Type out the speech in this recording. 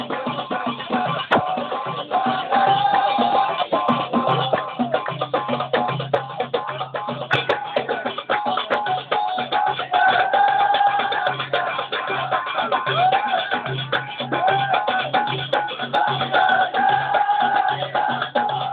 (no speech)